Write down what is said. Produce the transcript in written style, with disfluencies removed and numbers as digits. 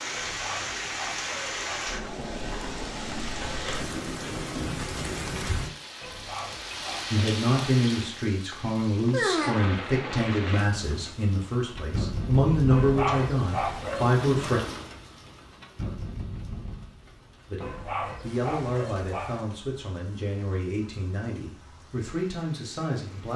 He had not been in the streets crawling loose or in thick tangled masses in the first place. Among the number which I got, 5 were fresh. The yellow larvae that fell in Switzerland in January 1890 were 3 times the size of the black